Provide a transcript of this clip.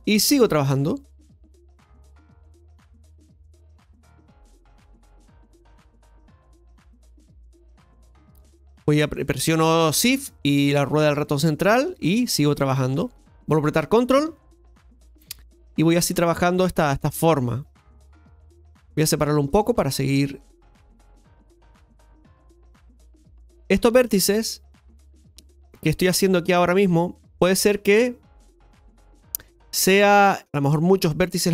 Y sigo trabajando. Presiono Shift y la rueda del ratón central y sigo trabajando. Vuelvo a apretar Control. Y voy así trabajando esta forma. Voy a separarlo un poco para seguir. Estos vértices que estoy haciendo aquí ahora mismo, puede ser que sea a lo mejor muchos vértices